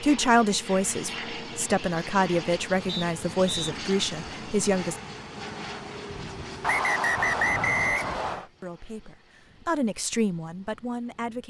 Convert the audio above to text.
Two childish voices. Stepan Arkadyevich recognized the voices of Grisha, his youngest paper. Not an extreme one, but one advocating